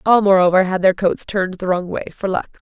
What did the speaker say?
All, moreover, had their coats turned the wrong way for luck.